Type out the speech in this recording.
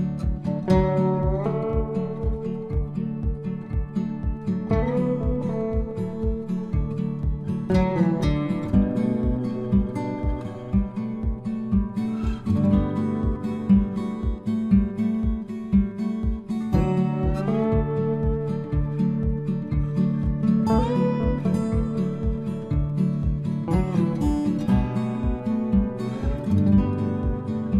(no speech)